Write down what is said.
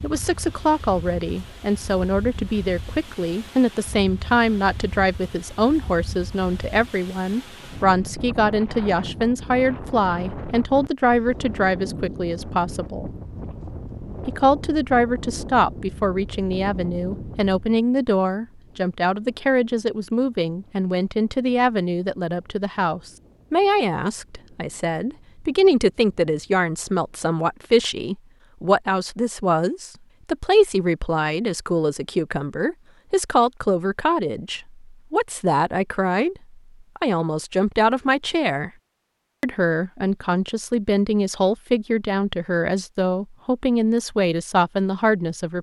It was 6 o'clock already, and so in order to be there quickly, and at the same time not to drive with his own horses known to everyone, Vronsky got into Yashvin's hired fly and told the driver to drive as quickly as possible. He called to the driver to stop before reaching the avenue, and opening the door, jumped out of the carriage as it was moving, and went into the avenue that led up to the house. "May I ask," I said, beginning to think that his yarn smelt somewhat fishy, "what house this was?" "The place," he replied, as cool as a cucumber, "is called Clover Cottage." "What's that?" I cried. I almost jumped out of my chair. I heard her, unconsciously bending his whole figure down to her as though hoping in this way to soften the hardness of her